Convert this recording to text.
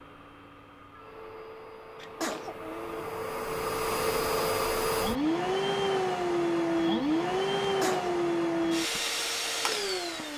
(no speech)